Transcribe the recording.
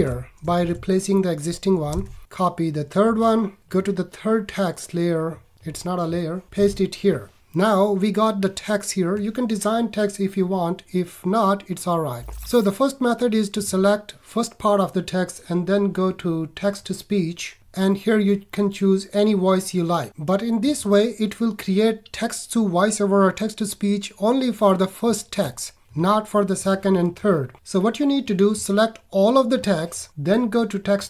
layer by replacing the existing one. Copy the third one, go to the third text layer. It's not a layer. Paste it here. Now we got the text here. You can design text if you want. If not, it's alright. So the first method is to select first part of the text and then go to text to speech. And here you can choose any voice you like. But in this way, it will create text to voiceover or text to speech only for the first text, not for the second and third. So what you need to do, select all of the text, then go to text